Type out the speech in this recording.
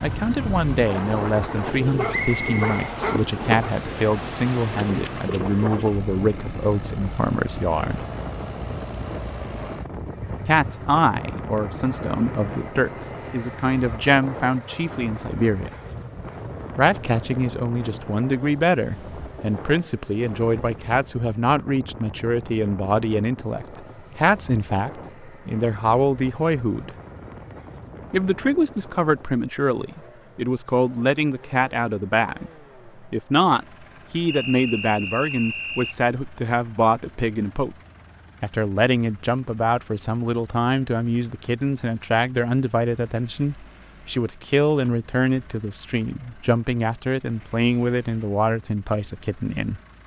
I counted one day no less than 350 mice which a cat had killed single-handed at the removal of a rick of oats in a farmer's yard. Cat's eye, or sunstone of the Turks, is a kind of gem found chiefly in Siberia. Rat catching is only just 1 degree better, and principally enjoyed by cats who have not reached maturity in body and intellect. Cats, in fact, in their howl-de-hoy-hood. If the trick was discovered prematurely, it was called letting the cat out of the bag. If not, he that made the bad bargain was said to have bought a pig in a poke. After letting it jump about for some little time to amuse the kittens and attract their undivided attention, she would kill and return it to the stream, jumping after it and playing with it in the water to entice a kitten in.